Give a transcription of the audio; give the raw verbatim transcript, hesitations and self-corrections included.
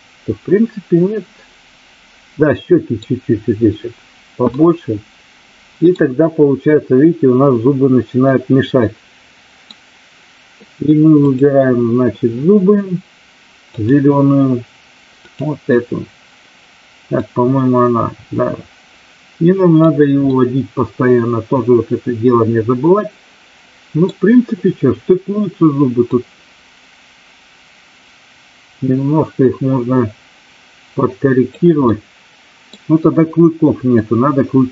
то в принципе нет. Да, щеки чуть-чуть здесь побольше. И тогда получается, видите, у нас зубы начинают мешать. И мы выбираем, значит, зубы зеленую. Вот эту. Так, по-моему, она. Да. И нам надо его водить постоянно. Тоже вот это дело не забывать. Ну, в принципе, что, стыкнутся зубы тут. Немножко их можно подкорректировать. Ну, тогда клыков нету. Надо клыки.